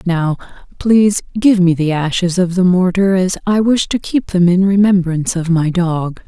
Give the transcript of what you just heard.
Now, please give me the ashes of the mortar, as I wish to keep them in remembrance of my dog."